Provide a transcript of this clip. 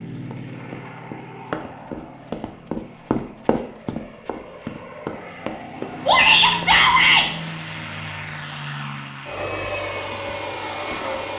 (no speech)